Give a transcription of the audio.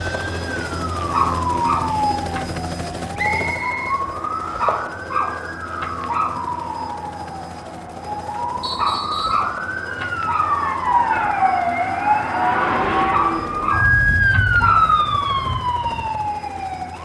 (no speech)